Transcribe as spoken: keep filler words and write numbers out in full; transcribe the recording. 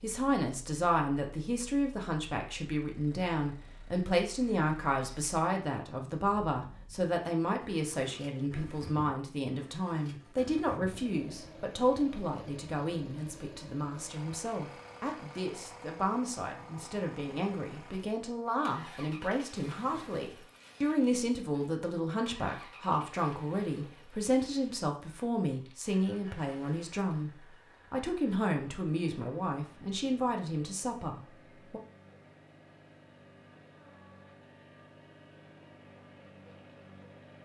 His Highness designed that the history of the hunchback should be written down and placed in the archives beside that of the barber, so that they might be associated in people's mind to the end of time. They did not refuse, but told him politely to go in and speak to the master himself. At this, the Barmecide, instead of being angry, began to laugh and embraced him heartily. During this interval that the little hunchback, half drunk already, presented himself before me, singing and playing on his drum. I took him home to amuse my wife, and she invited him to supper.